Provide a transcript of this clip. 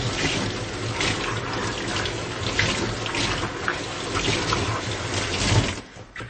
(no speech)